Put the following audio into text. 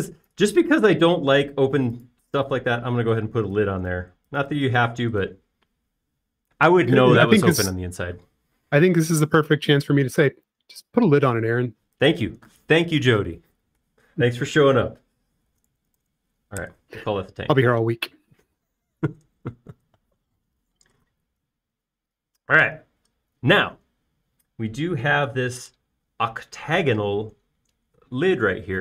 just because I don't like open stuff like that, I'm gonna go ahead and put a lid on there. Not that you have to, but I would know that was open on the inside. I think this is the perfect chance for me to say, just put a lid on it, Aaron. Thank you. Thank you, Jody. Thanks for showing up. All right, we'll call that the tank. I'll be here all week. All right. Now, we do have this octagonal lid right here.